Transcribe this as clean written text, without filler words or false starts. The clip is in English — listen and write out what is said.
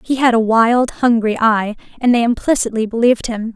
He had a wild, hungry eye, and they implicitly believed him.